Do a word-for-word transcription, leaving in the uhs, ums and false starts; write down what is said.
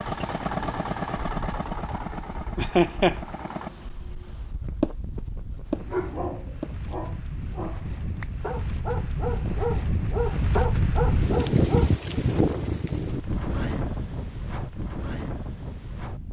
(no speech)